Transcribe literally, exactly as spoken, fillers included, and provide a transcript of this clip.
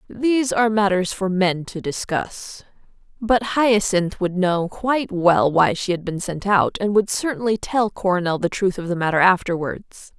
These are matters for men to discuss. But Hyacinth would know quite well why she had been sent out, and would certainly tell Coronel the truth of the matter afterwards.